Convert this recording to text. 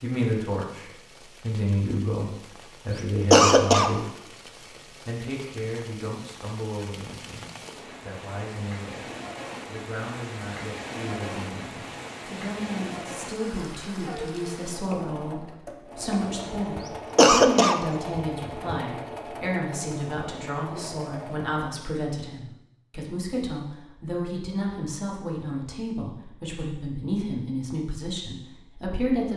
Give me the torch. Continue to go after they have and take care you don't stumble over anything that lies in your way. The ground is not yet clear of anything. The government is still going to use this sword roll. So much the better. D'Artagnan's reply, Aramis seemed about to draw his sword when Athos prevented him. Because Mousqueton, though he did not himself wait on the table, which would have been beneath him in his new position, appeared at the